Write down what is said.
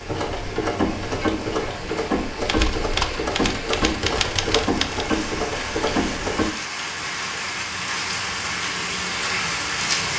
(no speech)